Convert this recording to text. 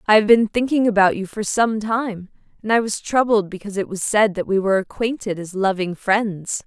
I've been thinking about you for some time, and I was troubled because it was said that we were acquainted as loving friends.